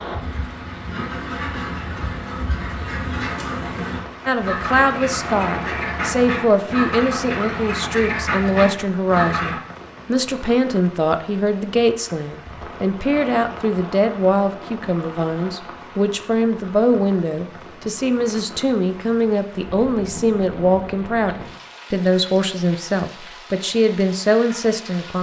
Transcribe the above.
Out of a cloudless sky, save for a few innocent rippling streaks on the western horizon, Mr. Pantin thought he heard the gate slam, and peered out through the dead wall of cucumber vines which framed the bow window to see Mrs. Toomey coming up the only cement walk in Prouty. Did those horses himself, but she had been so insistent upon